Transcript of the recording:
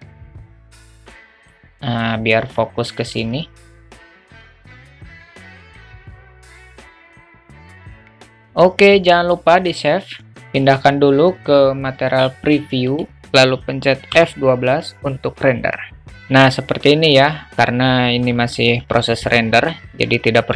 Nah, biar fokus ke sini. Oke, jangan lupa di save. Pindahkan dulu ke material preview, lalu pencet F12 untuk render. Nah, seperti ini ya, karena ini masih proses render, jadi tidak perlu